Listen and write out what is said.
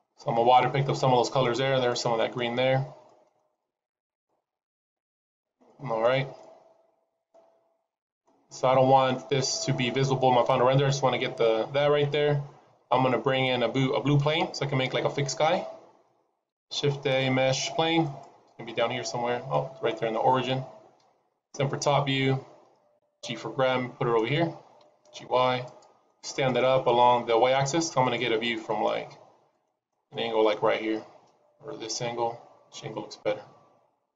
So my water picked up some of those colors there. There's some of that green there. All right. So I don't want this to be visible in my final render. I just want to get that right there. I'm going to bring in a blue plane so I can make like a fixed sky. Shift A, mesh plane. It's going to be down here somewhere. Oh, right there in the origin. Temper top view. G for grab, put it over here. GY. Stand it up along the y-axis. So I'm going to get a view from like an angle like right here. Or this angle. Which angle looks better?